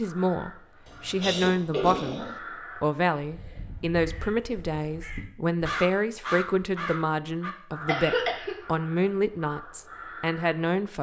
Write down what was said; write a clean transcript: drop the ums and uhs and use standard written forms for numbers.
is more, she had known the bottom, or valley, in those primitive days when the fairies frequented the margin of the beck on moonlit nights, and had known folk